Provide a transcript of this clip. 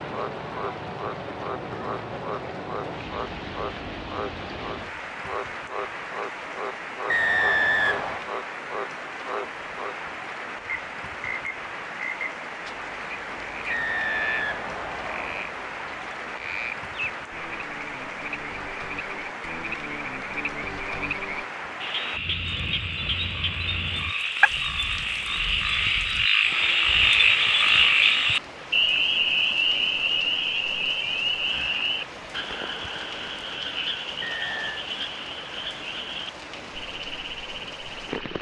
(no speech)